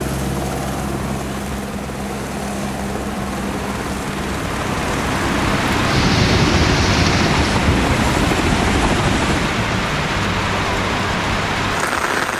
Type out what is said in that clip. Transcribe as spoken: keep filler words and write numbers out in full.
(no speech)